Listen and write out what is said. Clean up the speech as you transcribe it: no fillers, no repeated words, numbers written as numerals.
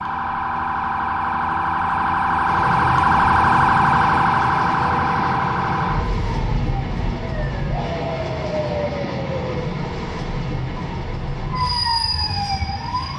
(no speech)